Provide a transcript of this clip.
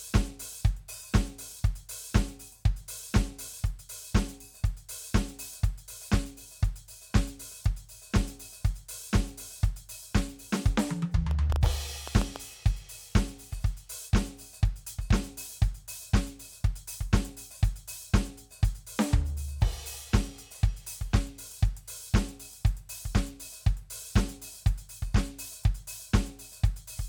(no speech)